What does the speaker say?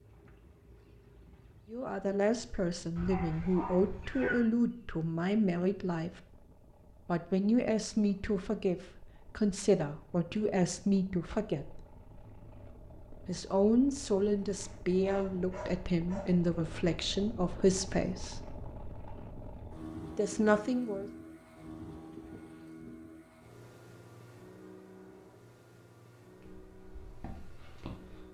You are the last person living who ought to allude to my married life. But when you ask me to forgive, consider what you asked me to forget. His own sullen despair looked at him in the reflection of his face. There's nothing worse.